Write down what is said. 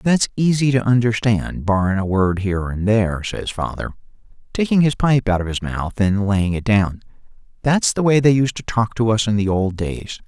"That's easy to understand, barring a word here and there," says Father, taking his pipe out of his mouth and laying it down. "That's the way they used to talk to us in the old days.